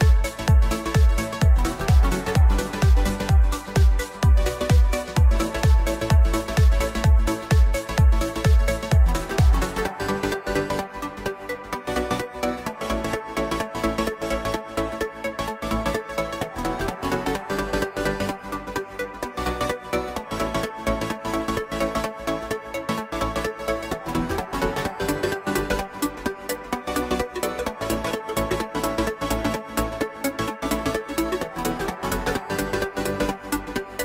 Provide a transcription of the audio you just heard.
(no speech)